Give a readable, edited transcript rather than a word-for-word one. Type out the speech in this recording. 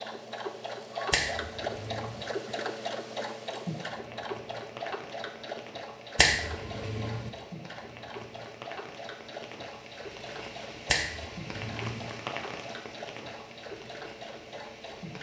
(no speech)